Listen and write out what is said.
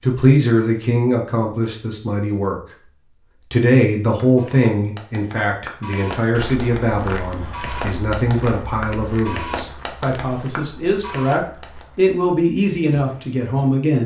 To please her, the king accomplished this mighty work. Today, the whole thing, in fact, the entire city of Babylon, is nothing but a pile of ruins. Hypothesis is correct. It will be easy enough to get home again.